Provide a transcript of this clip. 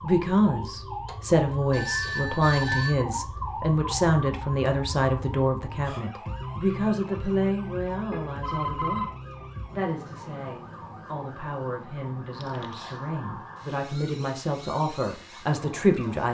"Because," said a voice, replying to his, and which sounded from the other side of the door of the cabinet. "Because at the Palais Royal lies all the glory. That is to say, all the power of him who desires to reign, that I committed myself to offer as the tribute I